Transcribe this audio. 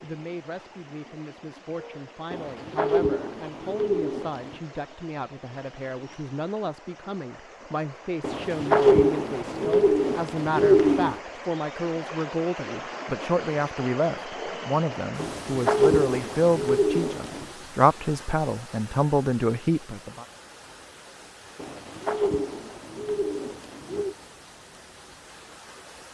The maid rescued me from this misfortune finally. However, I'm calling you aside. She decked me out with a head of hair, which was nonetheless becoming. My face shone radiantly still. As a matter of fact, for my curls were golden. But shortly after we left, one of them, who was literally filled with chicha, dropped his paddle and tumbled into a heap at the bottom.